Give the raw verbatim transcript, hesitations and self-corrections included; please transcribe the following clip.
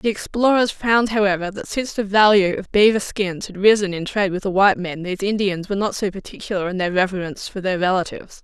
The explorers found, however, that since the value of beaver skins had risen in trade with the white men, these Indians were not so particular in their reverence for their relatives.